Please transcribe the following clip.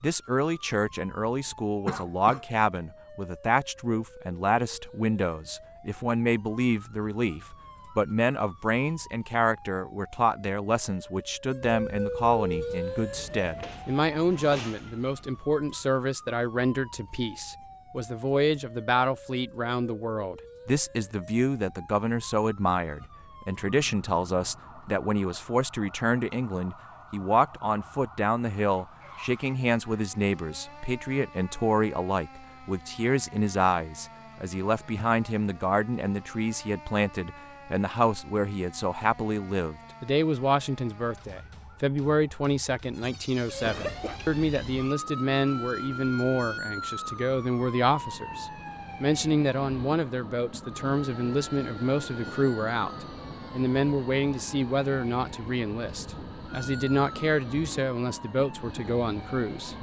This early church and early school was a log cabin with a thatched roof and latticed windows, if one may believe the relief, but men of brains and character were taught there lessons which stood them and the colony in good stead. In my own judgment, the most important service that I rendered to peace was the voyage of the battle fleet round the world. This is the view that the governor so admired, and tradition tells us that when he was forced to return to England, he walked on foot down the hill, shaking hands with his neighbors, patriot and Tory alike, with tears in his eyes, as he left behind him the garden and the trees he had planted, and the house where he had so happily lived. The day was Washington's birthday, February 22nd, 1907. It occurred to me that the enlisted men were even more anxious to go than were the officers, mentioning that on one of their boats the terms of enlistment of most of the crew were out, and the men were waiting to see whether or not to re-enlist, as they did not care to do so unless the boats were to go on the cruise.